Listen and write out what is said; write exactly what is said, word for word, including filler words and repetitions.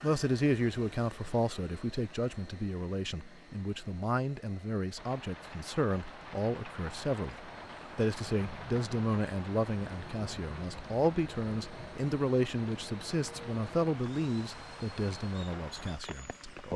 Thus it is easier to account for falsehood if we take judgment to be a relation in which the mind and the various objects concerned all occur severally. That is to say, Desdemona and Loving and Cassio must all be terms in the relation which subsists when Othello believes that Desdemona loves Cassio.